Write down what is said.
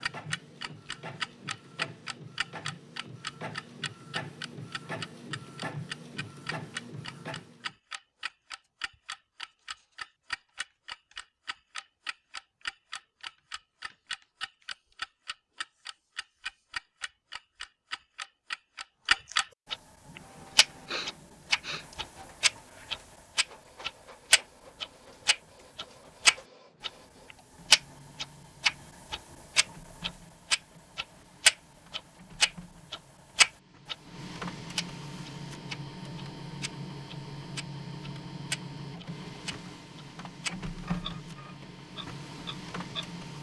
(no speech)